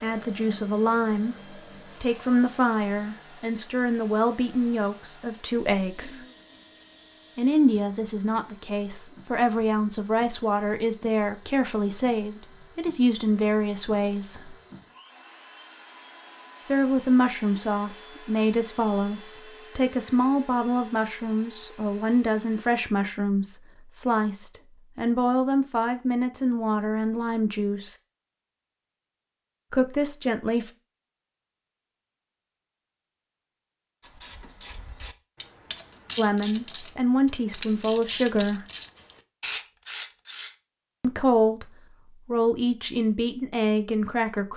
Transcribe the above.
add the juice of a lime, take from the fire and stir in the well beaten yolks of 2 eggs. In India this is not the case, for every ounce of rice water is there carefully saved. It is used in various ways. Serve with a mushroom sauce, made as follows: take a small bottle of mushrooms or 1 dozen fresh mushrooms, sliced, and boil them 5 minutes in water and lime juice. Cook this gently. Lemon and 1 teaspoonful of sugar. Cold, roll each in beaten egg and cracker